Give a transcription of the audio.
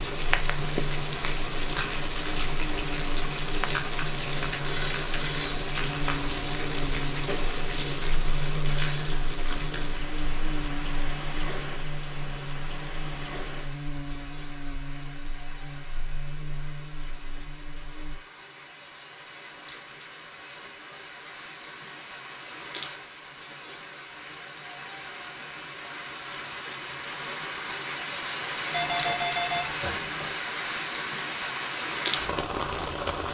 (no speech)